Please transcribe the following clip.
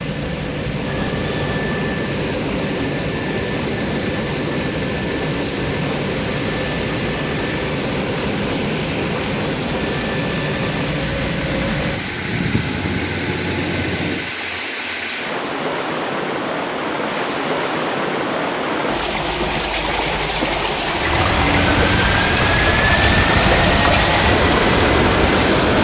(no speech)